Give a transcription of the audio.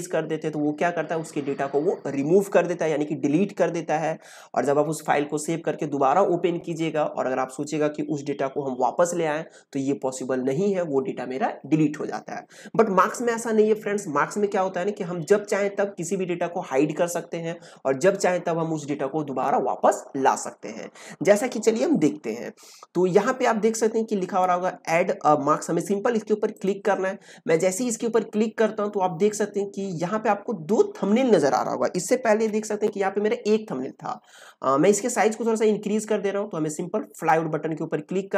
कर देते हैं तो वो क्या करता है, उसके डेटा को वो रिमूव कर देता है, यानी कि डिलीट कर देता है। और जब आप उस फाइल को सेव करके दोबारा ओपन कीजिएगा और अगर आप सोचेगा कि उस डेटा को हम वापस ले आएँ तो ये पॉसिबल नहीं है, वो डेटा मेरा डिलीट हो जाता है। बट मार्क्स में ऐसा नहीं है फ्रेंड्स। मार्क्स में क्या होता है ना कि हम जब चाहें तब किसी भी डेटा को हाइड कर सकते हैं और जब चाहें तब हम उस डेटा को दोबारा वापस ला सकते हैं। जैसा कि चलिए हम देखते हैं। तो यहाँ पे आप देख सकते हैं कि लिखा हो रहा होगा ऐड मार्क्स। हमें सिंपल इसके ऊपर क्लिक करना है। मैं जैसे ही इसके ऊपर क्लिक करता हूँ तो आप देख सकते हैं कि यहाँ पे आपको 2 थंबनेल नजर आ रहा होगा। इससे पहले देख सकते हैं कि यहाँ पे मेरा एक थंबनेल था। मैं इसके साइज को थोड़ा सा इंक्रीज कर दे रहा हूँ। तो हमें सिंपल फ्लाई आउट बटन के ऊपर क्लिक